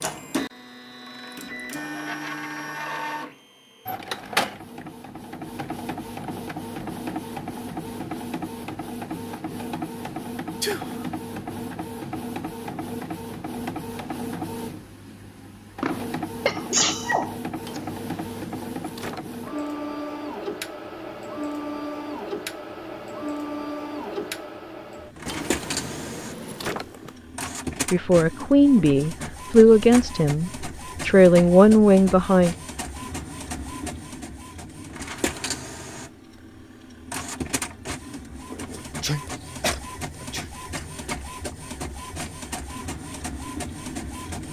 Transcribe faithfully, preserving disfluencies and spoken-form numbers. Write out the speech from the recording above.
Before a queen bee flew against him, trailing one wing behind.